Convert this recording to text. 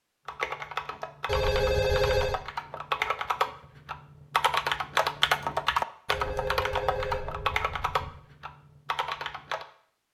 (no speech)